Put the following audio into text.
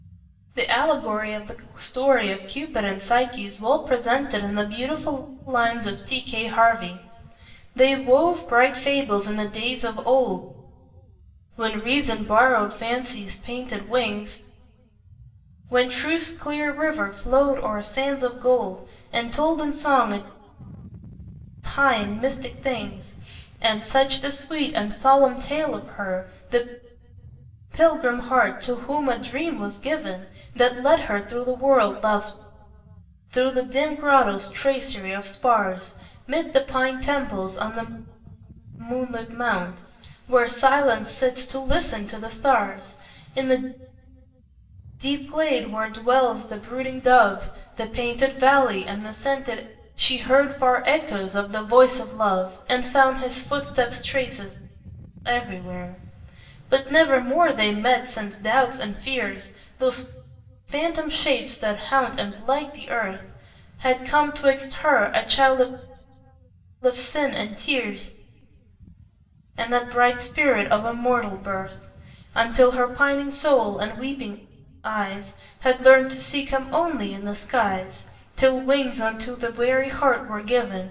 The allegory of the story of Cupid and Psyche is well presented in the beautiful lines of T.K. Harvey: "They wove bright fables in the days of old, When reason borrowed fancy's painted wings, When truth's clear river flowed o'er sands of gold, And told in song of high and mystic things; And such the sweet and solemn tale of her, The pilgrim heart to whom a dream was given, That led her through the world love's through the dim grotto's tracery of spars, 'Mid the pine temples on the moonlit mount, Where silence sits to listen to the stars, In the deep glade where dwells the brooding dove, The painted valley and the scented She heard far echoes of the voice of love, And found his footsteps' traces everywhere. But never more they met since doubts and fears, Those phantom shapes that haunt and blight the earth, Had come 'twixt her, a child of sin and tears, And that bright spirit of immortal birth, Until her pining soul and weeping eyes Had learned to seek him only in the skies, Till wings unto the weary heart were given.